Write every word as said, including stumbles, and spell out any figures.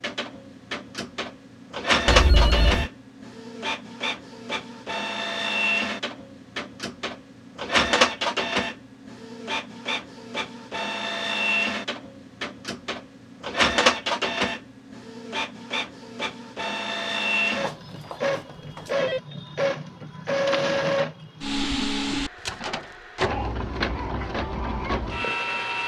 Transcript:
(no speech)